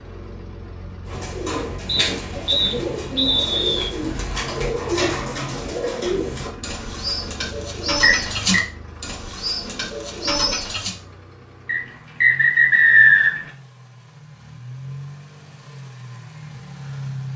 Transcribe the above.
(no speech)